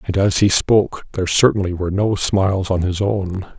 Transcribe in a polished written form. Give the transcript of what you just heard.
and as he spoke there certainly were no smiles on his own.